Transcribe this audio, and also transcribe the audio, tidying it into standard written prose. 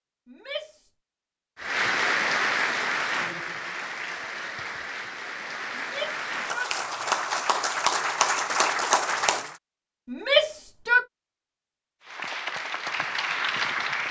Miss Mr.